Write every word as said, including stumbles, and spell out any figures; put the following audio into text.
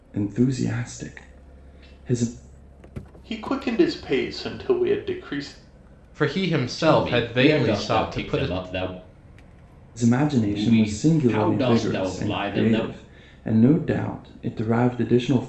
enthusiastic. His He quickened his pace until we had decreased. For he himself had vainly sought to put it up, thou. His imagination was singularly vigorous and creative, and no doubt it derived additional